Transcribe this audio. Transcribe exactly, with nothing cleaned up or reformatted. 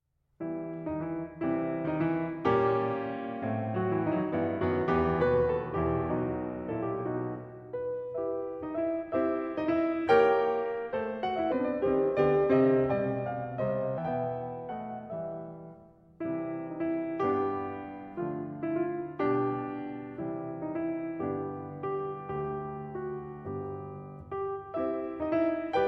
(no speech)